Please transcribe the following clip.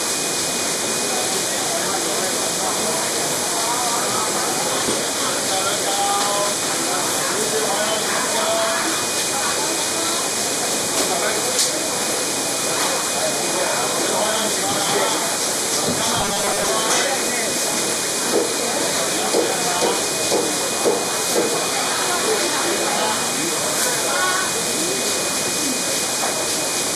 (no speech)